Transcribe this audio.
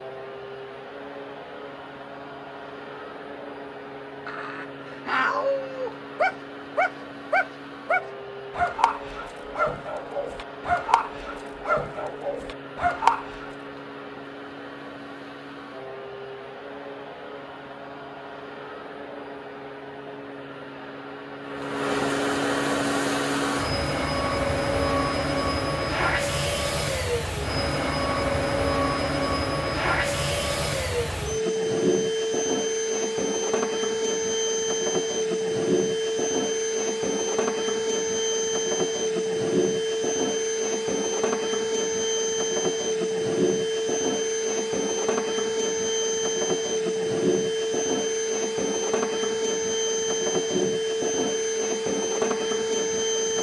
(no speech)